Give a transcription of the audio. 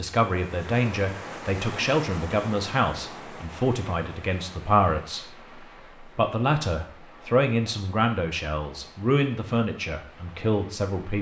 discovery of their danger, they took shelter in the governor's house and fortified it against the pirates. But the latter, throwing in some Grando shells, ruined the furniture and killed several people.